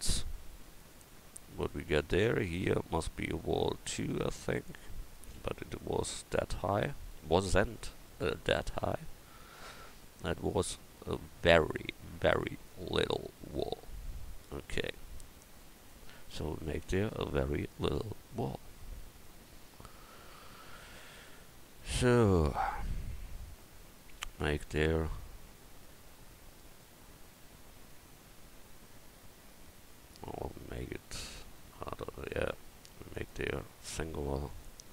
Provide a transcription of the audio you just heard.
what we get there. Here must be a wall 2, I think, but it was that high. Wasn't that high. That was a very, very little wall. Okay, so we make there a very little wall. So make there or make it, I don't know, yeah, make there single